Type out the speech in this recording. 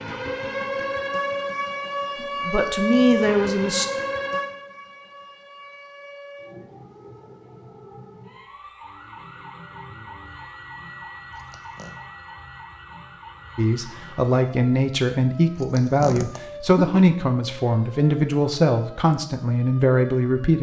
But to me there was a alike in nature and equal in value, so the honeycomb is formed of individual cells, constantly and invariably repeated.